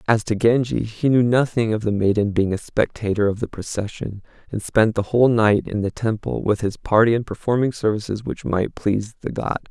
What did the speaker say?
As to Genji, he knew nothing of the maiden being a spectator of the procession, and spent the whole night in the temple with his party and performing services which might please the god.